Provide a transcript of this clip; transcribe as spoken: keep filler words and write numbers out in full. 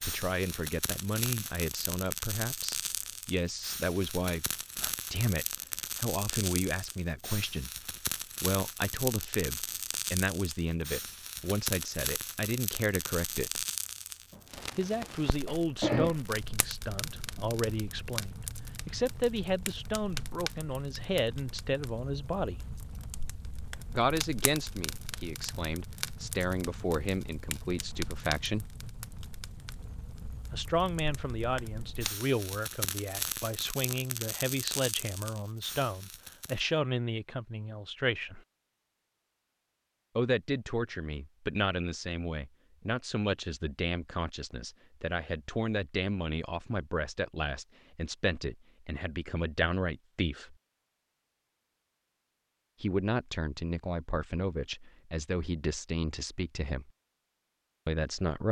To try and forget that money I had sewn up, perhaps? Yes, that was why... Damn it! How often will you ask me that question? Well, I told a fib, and that was the end of it. Once I'd said it, I didn't care to correct it. His act was the old stone-breaking stunt, already explained, except that he had the stones broken on his head instead of on his body. God is against me, he exclaimed, staring before him in complete stupefaction. A strong man from the audience did the real work of the act by swinging the heavy sledgehammer on the stone, as shown in the accompanying illustration. Oh, that did torture me, but not in the same way. Not so much as the damn consciousness that I had torn that damn money off my breast at last and spent it, and had become a downright thief. He would not turn to Nikolai Parfenovitch, as though he disdained to speak to him. Why, that's not right.